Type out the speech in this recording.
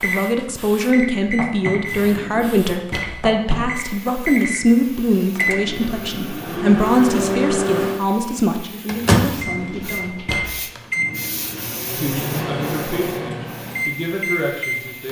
the rugged exposure in camp and field during hard winter that had passed had roughened the smooth bloom of his boyish complexion, and bronzed his fair skin almost as much as even the sun he had done. To give a direction